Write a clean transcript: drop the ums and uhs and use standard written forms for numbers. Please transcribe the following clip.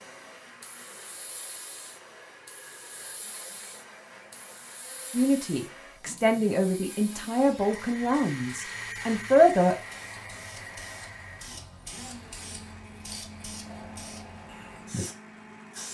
Unity extending over the entire Balkan lands and further.